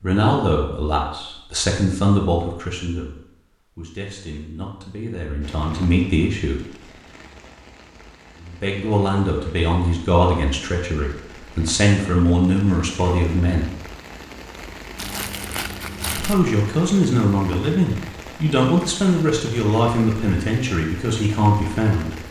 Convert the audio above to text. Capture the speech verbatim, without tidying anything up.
Ronaldo, alas, the second thunderbolt of Christendom, was destined not to be there in time to meet the issue. He begged Orlando to be on his guard against treachery and send for a more numerous body of men. Suppose your cousin is no longer living. You don't want to spend the rest of your life in the penitentiary because he can't be found.